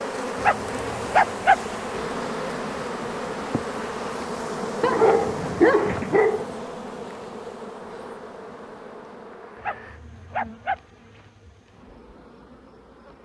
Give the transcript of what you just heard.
(no speech)